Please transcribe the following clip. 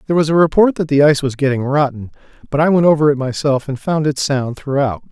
There was a report that the ice was getting rotten, but I went over it myself and found it sound throughout.